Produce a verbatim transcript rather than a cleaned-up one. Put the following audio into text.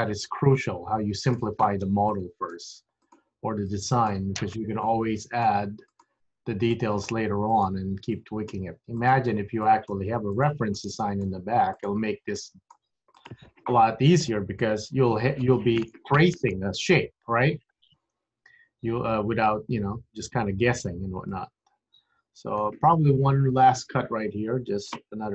is crucial, how you simplify the model first or the design, because you can always add the details later on and keep tweaking it. Imagine if you actually have a reference design in the back, it'll make this a lot easier because you'll you'll be tracing a shape, right? You uh, without, you know, just kind of guessing and whatnot. So probably one last cut right here, just another